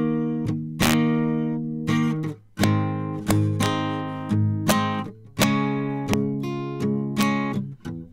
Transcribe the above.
(no speech)